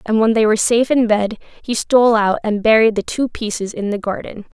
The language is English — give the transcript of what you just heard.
and when they were safe in bed, he stole out and buried the 2 pieces in the garden.